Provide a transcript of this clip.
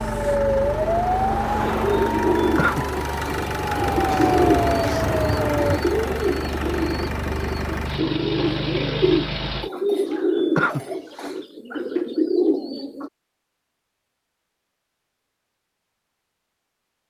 (no speech)